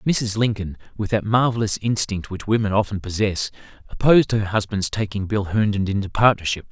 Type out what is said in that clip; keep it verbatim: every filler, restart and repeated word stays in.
Missus Lincoln, with that marvellous instinct which women often possess, opposed her husband's taking Bill Herndon into partnership.